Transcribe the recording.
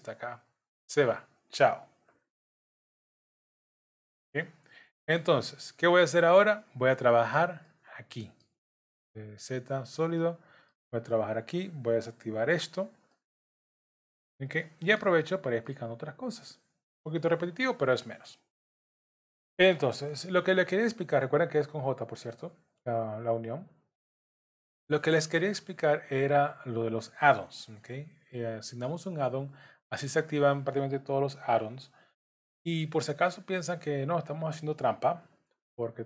hasta acá se va. Chao. ¿Okay? Entonces, ¿qué voy a hacer ahora? Voy a trabajar aquí. Z sólido. Voy a trabajar aquí. Voy a desactivar esto. ¿Okay? Y aprovecho para ir explicando otras cosas. Un poquito repetitivo, pero es menos. Entonces, lo que les quería explicar, recuerden que es con J, por cierto, la unión. Lo que les quería explicar era lo de los add-ons. ¿Okay? Asignamos un add-on, así se activan prácticamente todos los add-ons. Y por si acaso piensan que no, estamos haciendo trampa, porque